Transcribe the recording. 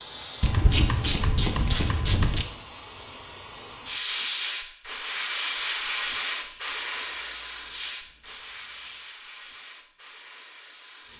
(no speech)